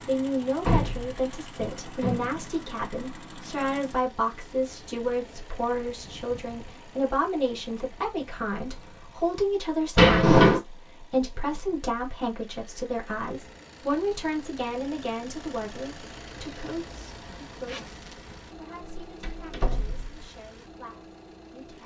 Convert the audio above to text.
They knew no better than to sit in a nasty cabin, surrounded by boxes, stewards, porters, children, and abominations of every kind, holding each other's hands and pressing damp handkerchiefs to their eyes. One returns again and again to the weather, to coats and cloaks, perhaps even to sandwiches in the sherry flask.